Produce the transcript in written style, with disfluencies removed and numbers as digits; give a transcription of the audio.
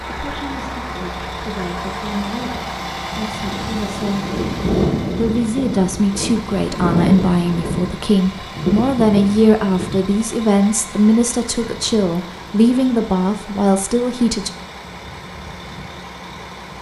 The vizier does me too great honor in buying me for the king. More than a year after these events, the minister took a chill, leaving the bath while still heated